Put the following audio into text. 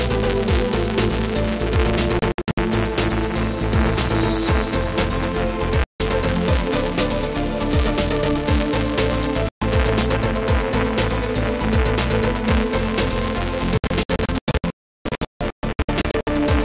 (no speech)